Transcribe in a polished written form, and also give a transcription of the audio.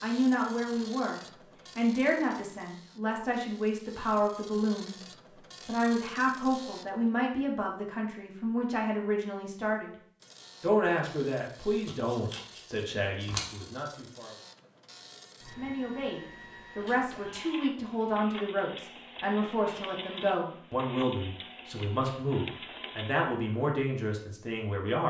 I knew not where we were, and dared not descend, lest I should waste the power of the balloon, but I was half hopeful that we might be above the country from which I had originally started. "Don't ask her that, please don't," said Shaggy, who was not too far away. Many obeyed. The rest were too weak to hold on to the ropes, and were forced to let them go. "One will do, so we must move, and that will be more dangerous than staying where we are,"